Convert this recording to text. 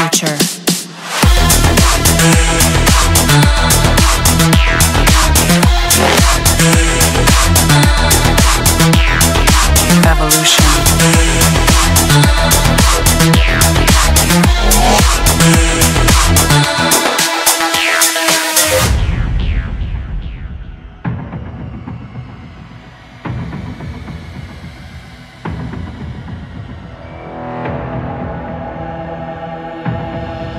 future. Evolution.